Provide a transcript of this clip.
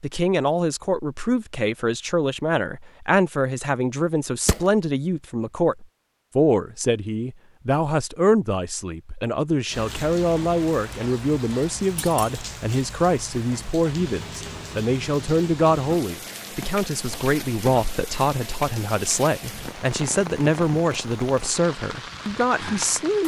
The king and all his court reproved Kay for his churlish manner, and for his having driven so splendid a youth from the court. "For," said he, "thou hast earned thy sleep, and others shall carry on thy work and reveal the mercy of God and his Christ to these poor heathens. Then they shall turn to God wholly." The countess was greatly wroth that Tod had taught him how to slay, and she said that never more should the dwarf serve her. "God, he slew